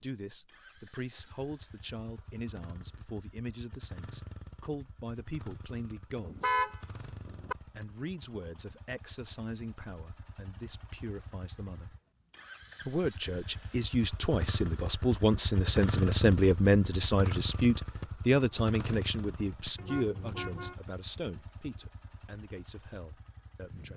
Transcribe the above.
do this, the priest holds the child in his arms before the images of the saints, called by the people plainly gods, and reads words of exorcising power, and this purifies the mother. The word church is used twice in the Gospels, once in the sense of an assembly of men to decide a dispute, the other time in connection with the obscure utterance about a stone, Peter, and the gates of hell.